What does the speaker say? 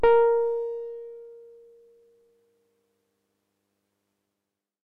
(no speech)